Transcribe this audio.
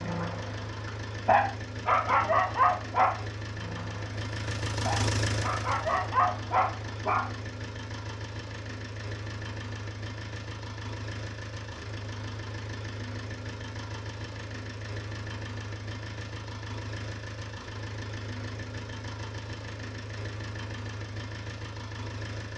(no speech)